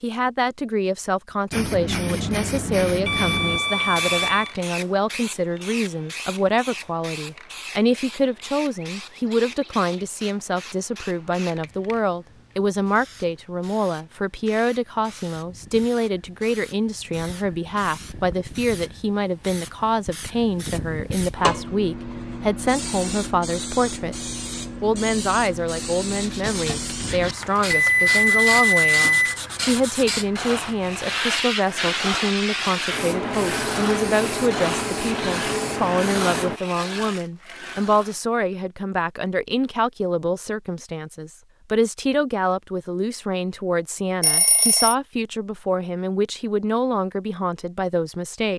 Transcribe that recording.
He had that degree of self-contemplation which necessarily accompanies the habit of acting on well-considered reasons, of whatever quality, and if he could have chosen, he would have declined to see himself disapproved by men of the world. It was a marked day to Romola, for Piero di Cosimo, stimulated to greater industry on her behalf by the fear that he might have been the cause of pain to her in the past week, had sent home her father's portrait. Old men's eyes are like old men's memories. They are strongest for things a long way off. He had taken into his hands a crystal vessel containing the consecrated host, and was about to address the people, fallen in love with the wrong woman, and Baldassare had come back under incalculable circumstances. But as Tito galloped with a loose rein towards Siena, he saw a future before him in which he would no longer be haunted by those mistakes.